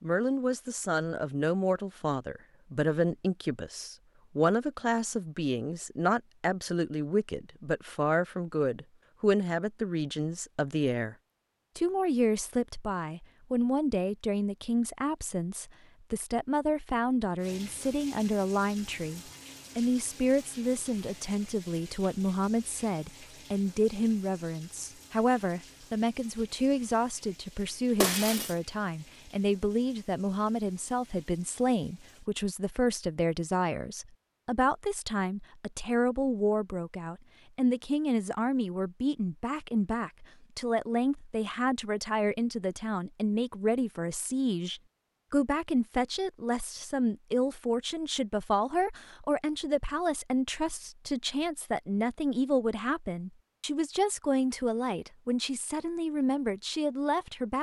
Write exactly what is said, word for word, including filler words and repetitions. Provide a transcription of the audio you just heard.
Merlin was the son of no mortal father, but of an incubus, one of a class of beings not absolutely wicked, but far from good, who inhabit the regions of the air. Two more years slipped by, when one day, during the king's absence, the stepmother found Dotterine sitting under a lime tree, and these spirits listened attentively to what Muhammad said and did him reverence. However, the Meccans were too exhausted to pursue his men for a time, and they believed that Muhammad himself had been slain, which was the first of their desires. About this time, a terrible war broke out, and the king and his army were beaten back and back, till at length they had to retire into the town and make ready for a siege. Go back and fetch it, lest some ill fortune should befall her, or enter the palace and trust to chance that nothing evil would happen. She was just going to alight when she suddenly remembered she had left her bag.